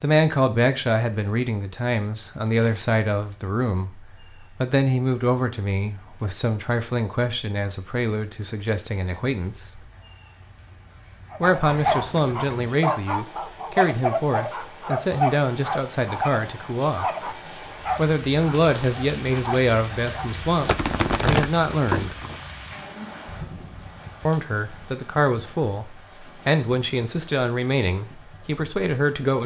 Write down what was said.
The man called Bagshaw had been reading the Times on the other side of the room, but then he moved over to me with some trifling question as a prelude to suggesting an acquaintance. Whereupon Mr. Slum gently raised the youth, carried him forth, and set him down just outside the car to cool off. Whether the young blood has yet made his way out of Bascom Swamp, we have not learned. Informed her that the car was full, and when she insisted on remaining, he persuaded her to go